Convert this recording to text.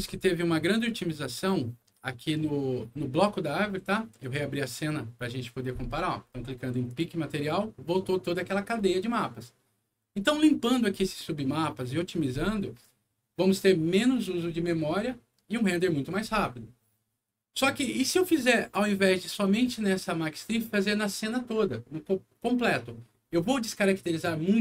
que teve uma grande otimização aqui no bloco da árvore, tá? Eu reabri a cena para a gente poder comparar, ó. Então, clicando em pique material, voltou toda aquela cadeia de mapas. Então, limpando aqui esses submapas e otimizando, vamos ter menos uso de memória e um render muito mais rápido. Só que, e se eu fizer, ao invés de somente nessa Maxtree, fazer na cena toda, no completo? Eu vou descaracterizar muito